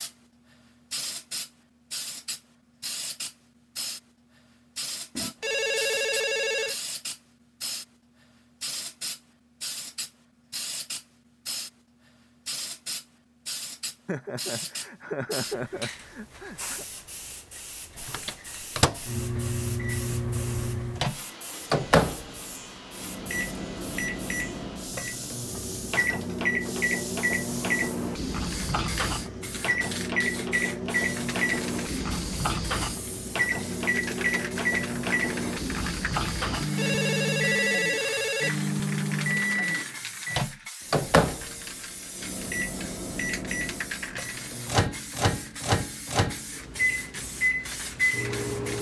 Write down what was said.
(no speech)